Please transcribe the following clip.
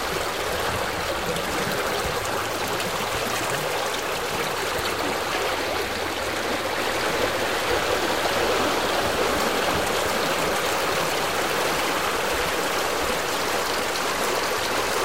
(no speech)